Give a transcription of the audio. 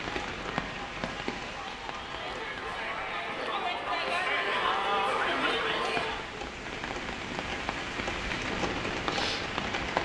(no speech)